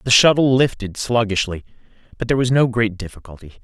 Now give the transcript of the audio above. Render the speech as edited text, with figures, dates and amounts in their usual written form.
The shuttle lifted sluggishly, but there was no great difficulty.